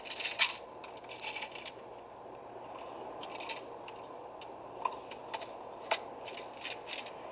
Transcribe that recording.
(no speech)